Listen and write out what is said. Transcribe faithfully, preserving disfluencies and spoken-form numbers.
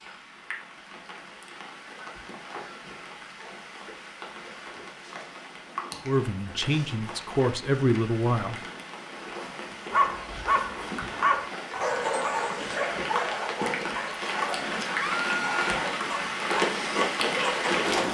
Curving and changing its course every little while.